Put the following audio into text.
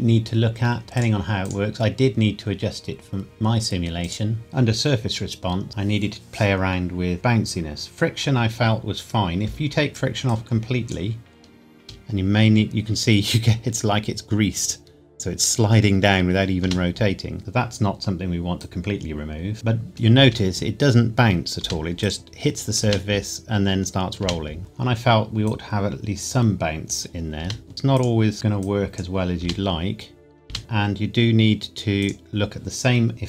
need to look at, depending on how it works. I did need to adjust it from my simulation. Under surface response, I needed to play around with bounciness. Friction I felt was fine. If you take friction off completely, and you can see it's like it's greased. So it's sliding down without even rotating. So that's not something we want to completely remove. But you notice it doesn't bounce at all. It just hits the surface and then starts rolling. And I felt we ought to have at least some bounce in there. It's not always going to work as well as you'd like. And you do need to look at the same